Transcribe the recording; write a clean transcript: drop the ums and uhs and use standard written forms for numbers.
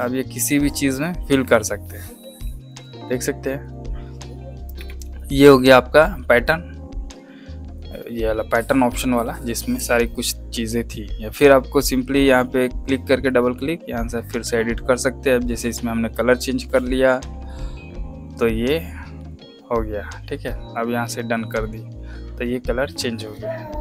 अब ये किसी भी चीज़ में फिल कर सकते हैं, देख सकते हैं। ये हो गया आपका पैटर्न, ये वाला पैटर्न ऑप्शन वाला जिसमें सारी कुछ चीज़ें थी। या फिर आपको सिंपली यहाँ पे क्लिक करके डबल क्लिक यहाँ से फिर से एडिट कर सकते हैं। अब जैसे इसमें हमने कलर चेंज कर लिया तो ये हो गया, ठीक है। अब यहाँ से डन कर दी तो ये कलर चेंज हो गया।